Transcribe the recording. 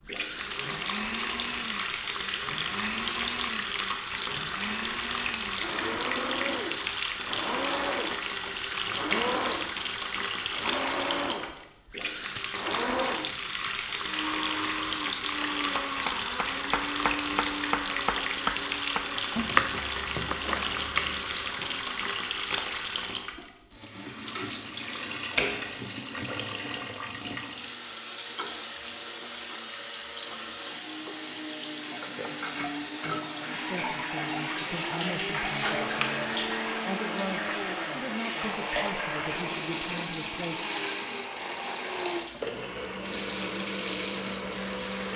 Certainly feelings became almost impossible for him. As it was, he did not think it possible that he should return to his place